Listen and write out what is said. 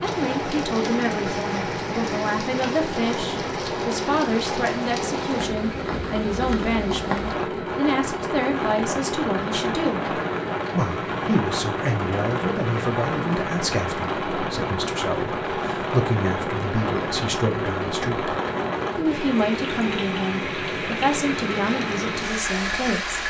At length he told them everything, both the laughing of the fish, his father's threatened execution, and his own banishment, and asked their advice as to what he should do. "Why, he was so angry, Oliver, that he forgot even to ask after you," said Mr. Shelby, looking after the beaver as he strode down the street. He knew he might accompany him, professing to be on a visit to the same place.